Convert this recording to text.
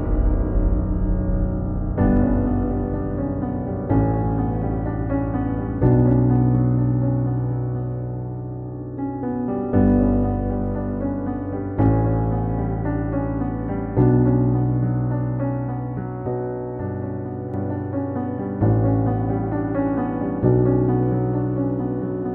(no speech)